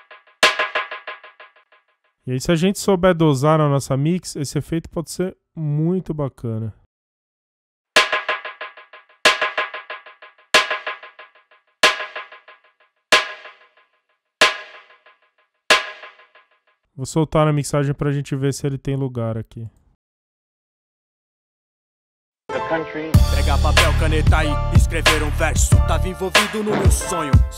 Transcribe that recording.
E aí, se a gente souber dosar na nossa mix, esse efeito pode ser muito bacana. Vou soltar na mixagem pra gente ver se ele tem lugar aqui. Pega papel, caneta e escrever um verso. Tava envolvido no meu sonho.